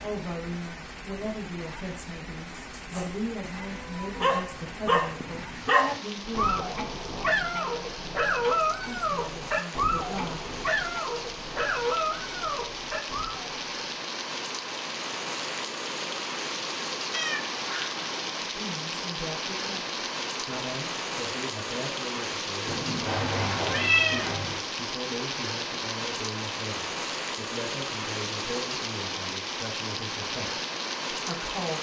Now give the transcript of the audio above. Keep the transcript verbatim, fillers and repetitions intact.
However, whenever the offense may be, the lean of man can work against the tabernacle, when you are reconciled to God. Peace now returns to God. Humans in death repent. Jamais vocês repetem uma coisa before those who have the honor go in further. His letter contains important news on the expression of his respect. Are called